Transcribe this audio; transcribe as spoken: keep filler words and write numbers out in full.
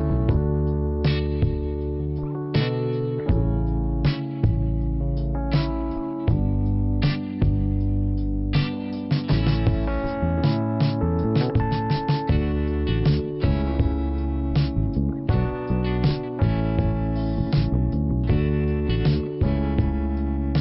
(no speech)